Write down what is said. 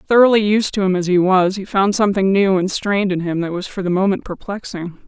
Thoroughly used to him as he was, he found something new and strained in him that was for the moment perplexing.